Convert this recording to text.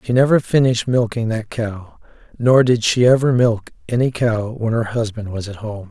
He never finished milking that cow, nor did she ever milk any cow when her husband was at home.